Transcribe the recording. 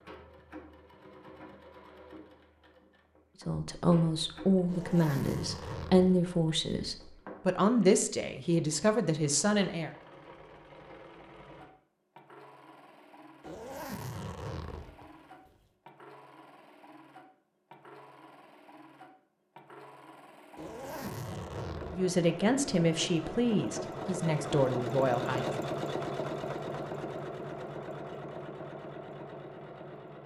To almost all the commanders and their forces. But on this day, he had discovered that his son and heir use it against him if she pleased. He's next door to his royal highness.